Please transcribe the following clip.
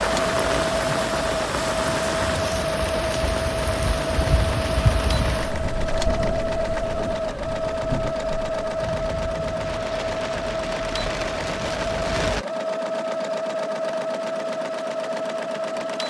(no speech)